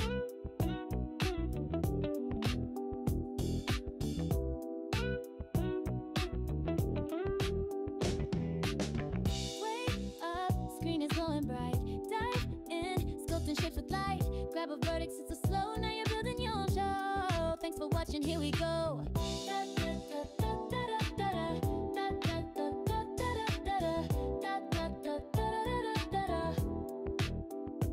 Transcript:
Shapes with light, grab a verdict, it's so slow. Now you're building your own show. Thanks for watching, here we go.